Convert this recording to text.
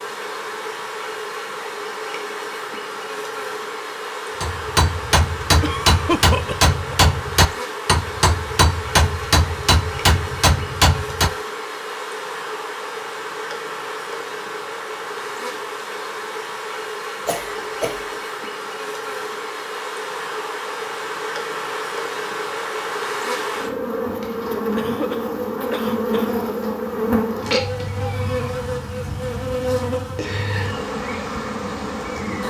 (no speech)